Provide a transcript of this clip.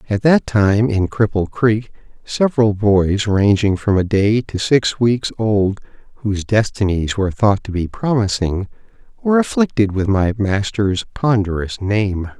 At that time, in Cripple Creek, several boys ranging from a day to 6 weeks old, whose destinies were thought to be promising, were afflicted with my master's ponderous name.